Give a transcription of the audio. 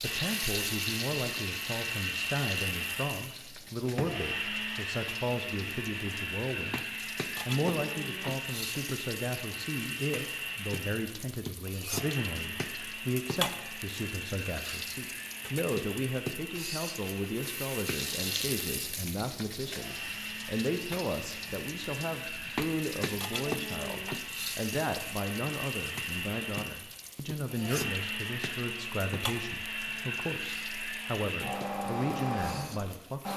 The tadpoles would be more likely to fall from the sky than the frogs, little or big, if such falls be attributed to whirlwinds, and more likely to fall from the Super Sargasso Sea if, though very tentatively and provisionally, we accept the Super Sargasso Sea. Note that we have taken counsel with the astrologers and sages and mathematicians, and they tell us that we shall have boon of a boy child, and that by none other than thy daughter. The region of inertness for this Earth's gravitation, of course. However, a region that, by the flux